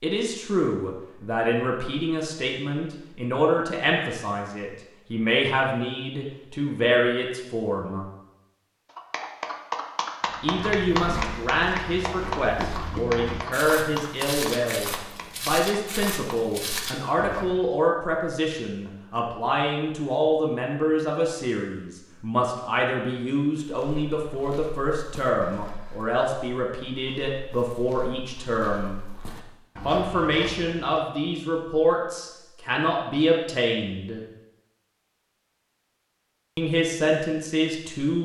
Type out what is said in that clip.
It is true that in repeating a statement in order to emphasize it, he may have need to vary its form. Either you must grant his request or incur his ill will. By this principle, an article or a preposition applying to all the members of a series must either be used only before the first term or else be repeated before each term. Confirmation of these reports cannot be obtained. His sentences too